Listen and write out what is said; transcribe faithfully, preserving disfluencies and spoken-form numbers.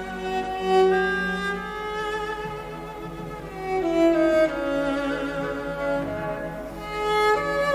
(no speech)